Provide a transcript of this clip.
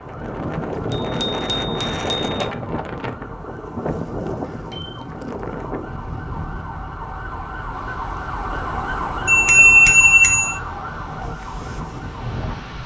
(no speech)